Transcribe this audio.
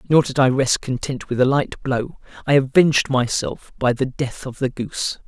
nor did I rest content with a light blow. I avenged myself by the death of the goose.